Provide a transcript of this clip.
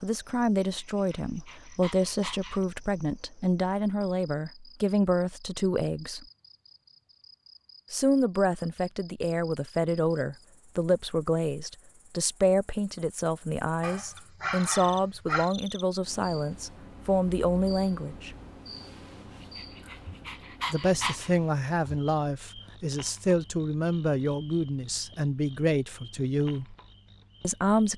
For this crime they destroyed him, while their sister proved pregnant and died in her labor, giving birth to 2 eggs. Soon the breath infected the air with a fetid odor, the lips were glazed, despair painted itself in the eyes, and sobs with long intervals of silence formed the only language. The best thing I have in life is still to remember your goodness and be grateful to you. His arms